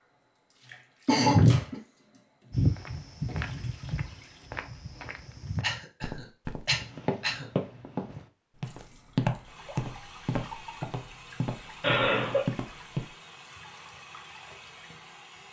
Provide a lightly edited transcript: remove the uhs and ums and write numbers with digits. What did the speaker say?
(no speech)